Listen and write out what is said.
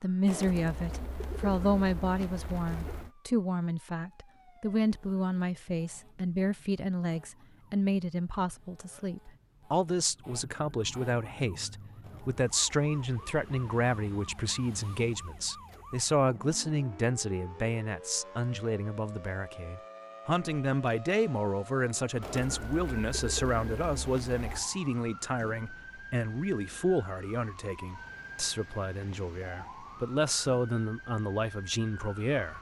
The misery of it, for although my body was warm, too warm in fact, the wind blew on my face and bare feet and legs and made it impossible to sleep. All this was accomplished without haste, with that strange and threatening gravity which precedes engagements. They saw a glistening density of bayonets undulating above the barricade. Hunting them by day, moreover, in such a dense wilderness as surrounded us was an exceedingly tiring and really foolhardy undertaking, replied Enjolras, but less so than on the life of Jean Prouvaire,